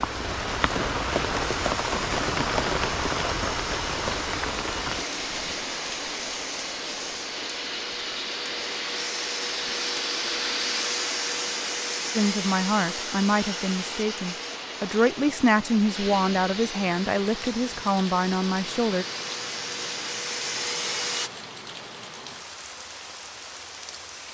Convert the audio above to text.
Sins of my heart, I might have been mistaken. Adroitly snatching his wand out of his hand, I lifted his columbine on my shoulder.